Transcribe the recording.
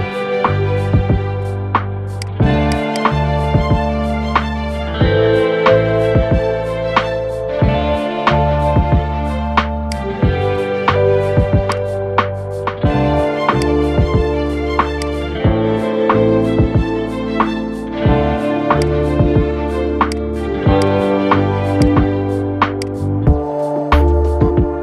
(no speech)